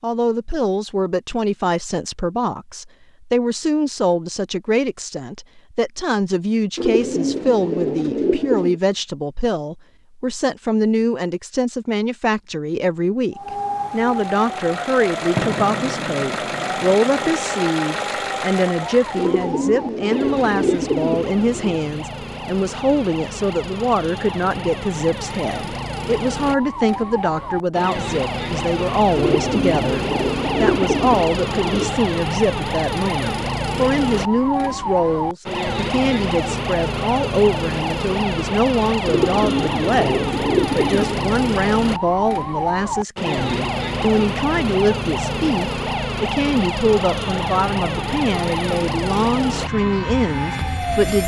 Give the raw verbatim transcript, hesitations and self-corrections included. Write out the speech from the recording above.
Although the pills were but twenty-five cents per box, they were soon sold to such a great extent that tons of huge cases filled with the purely vegetable pill were sent from the new and extensive manufactory every week. Now the doctor hurriedly took off his coat, rolled up his sleeve, and in a jiffy had Zip and the molasses ball in his hands and was holding it so that the water could not get to Zip's head. It was hard to think of the doctor without Zip, as they were always together. That was all that could be seen of Zip at that moment, for in his numerous rolls, the candy had spread all over him until he was no longer a dog with legs, but just one round ball of molasses candy. And when he tried to lift his feet, the candy pulled up from the bottom of the pan and made long, stringy ends, but did